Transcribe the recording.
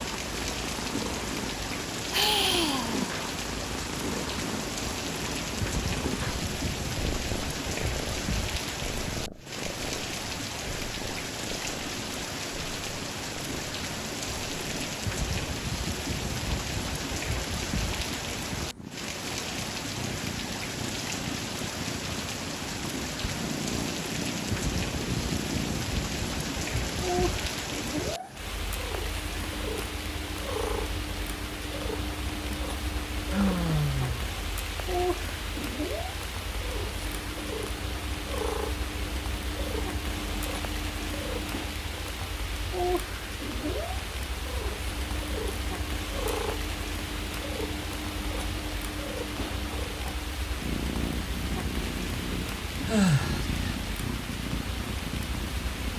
(no speech)